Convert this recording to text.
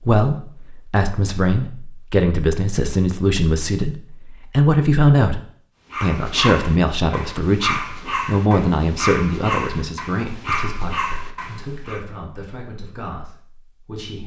"Well?" asked Miss Vrain, getting to business as soon as Lucian was seated. "And what have you found out?" "I am not sure if the male shadow was Ferruci, no more than I am certain the other was Mrs. Vrain," hissed his pipe, and took therefrom the fragment of gauze, which he